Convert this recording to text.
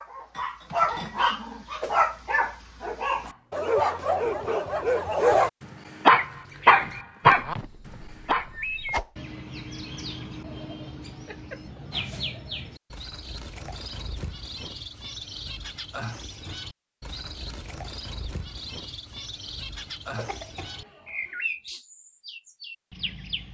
(no speech)